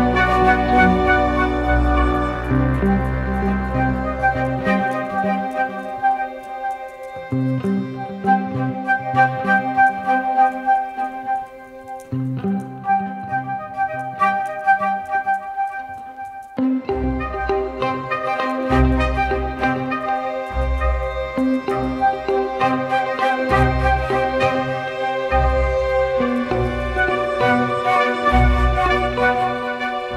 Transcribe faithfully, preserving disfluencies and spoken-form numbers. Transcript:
(no speech)